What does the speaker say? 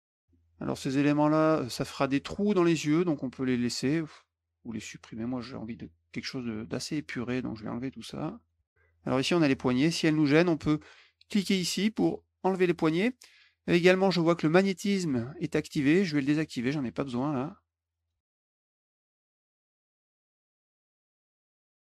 Alors ces éléments-là, ça fera des trous dans les yeux, donc on peut les laisser ou les supprimer. Moi j'ai envie de quelque chose d'assez épuré, donc je vais enlever tout ça. Alors ici on a les poignées, si elles nous gênent, on peut cliquer ici pour enlever les poignées. Et également je vois que le magnétisme est activé, je vais le désactiver, j'en ai pas besoin là.